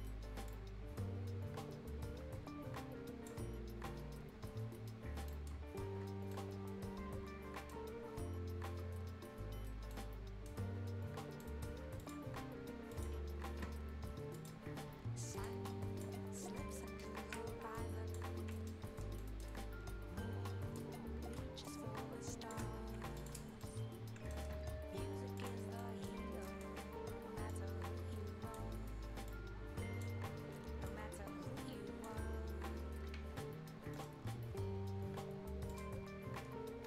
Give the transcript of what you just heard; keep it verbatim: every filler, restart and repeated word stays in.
(no speech)